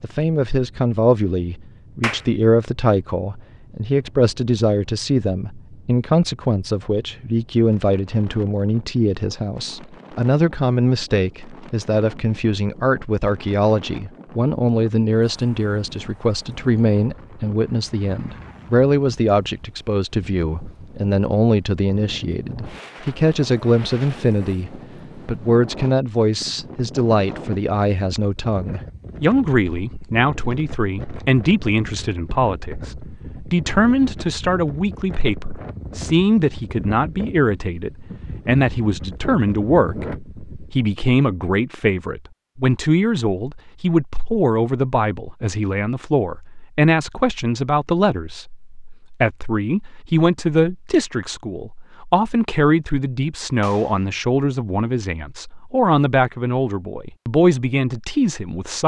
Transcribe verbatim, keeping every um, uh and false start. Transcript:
The fame of his convolvuli reached the ear of the Taiko, and he expressed a desire to see them, in consequence of which Rikyū invited him to a morning tea at his house. Another common mistake is that of confusing art with archaeology. One only, the nearest and dearest, is requested to remain and witness the end. Rarely was the object exposed to view, and then only to the initiated. He catches a glimpse of infinity, but words cannot voice his delight, for the eye has no tongue. Young Greeley, now twenty-three, and deeply interested in politics, determined to start a weekly paper, seeing that he could not be irritated, and that he was determined to work. He became a great favorite. When two years old, he would pore over the Bible as he lay on the floor, and ask questions about the letters. At three, he went to the district school, often carried through the deep snow on the shoulders of one of his aunts, or on the back of an older boy. The boys began to tease him with